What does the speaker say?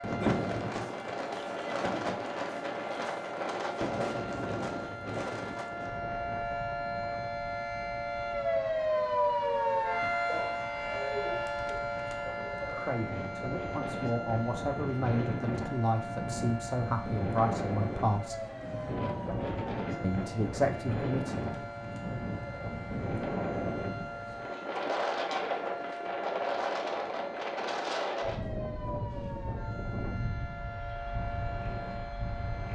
Craving to look once more on whatever remained of the little life that seemed so happy and bright in my past. To the Executive Committee.